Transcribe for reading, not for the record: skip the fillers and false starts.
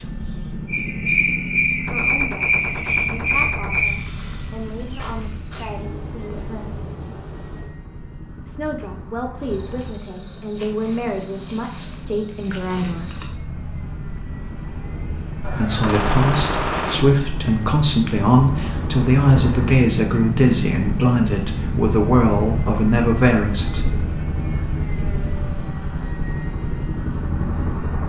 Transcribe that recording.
On that, in Blackwater, when Lady Autumn said he was her, Snowdrop well pleased went with him, and they were married with much state and grandeur. And so it passed, swift and constantly on, till the eyes of the gazer grew dizzy and blinded with the whirl of a never-varying succession.